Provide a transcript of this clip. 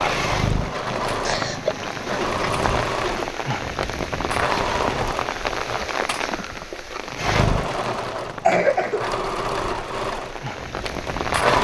(no speech)